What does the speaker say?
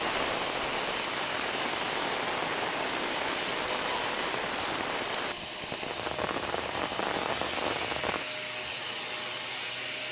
(no speech)